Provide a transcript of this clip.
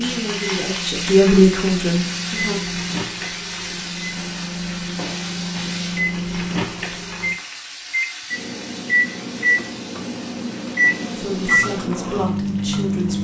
Bienvenue Cauldron. Till the servants blocked the children's